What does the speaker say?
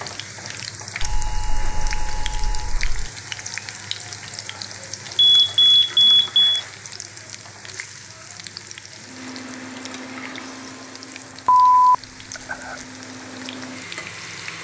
(no speech)